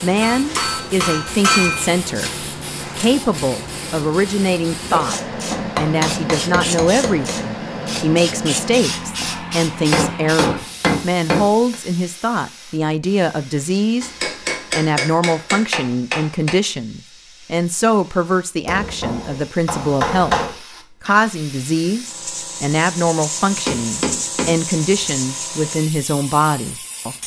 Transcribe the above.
Man is a thinking center, capable of originating thought, and as he does not know everything, he makes mistakes and thinks error. Man holds in his thought the idea of disease and abnormal functioning and condition, and so perverts the action of the principle of health, causing disease and abnormal functioning and conditions within his own body.